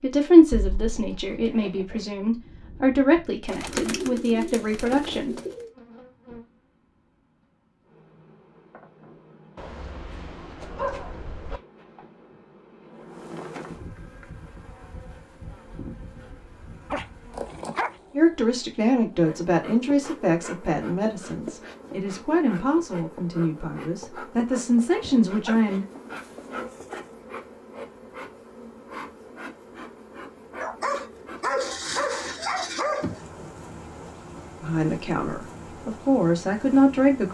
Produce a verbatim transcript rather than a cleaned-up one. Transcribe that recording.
The differences of this nature, it may be presumed, are directly connected with the act of reproduction. Characteristic anecdotes about injurious effects of patent medicines. It is quite impossible, continued Pybus, that the sensations which I am... behind the counter. Of course, I could not drag the